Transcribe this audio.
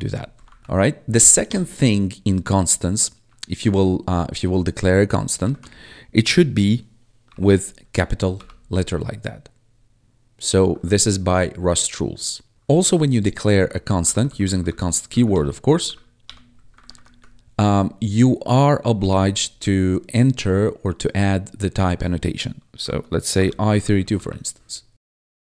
do that. All right. The second thing in constants, if you will declare a constant, it should be with capital letter like that. So this is by Rust rules. Also, when you declare a constant using the const keyword, of course, you are obliged to enter or to add the type annotation. So let's say I32, for instance.